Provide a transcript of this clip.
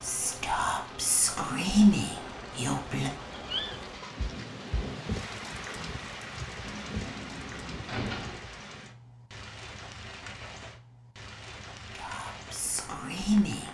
Stop screaming, you Stop screaming.